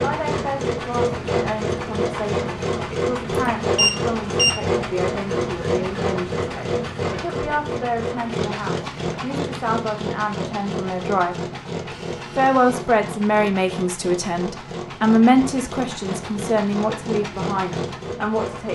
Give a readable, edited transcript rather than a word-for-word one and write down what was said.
What I felt it was a conversation. It was apparent that they filmed to protect the identity of the intelligence code. Shortly after their return to the house, Mr. Southard and Anne returned on their drive. Farewell spreads and merrymakings to attend, and momentous questions concerning what to leave behind and what to take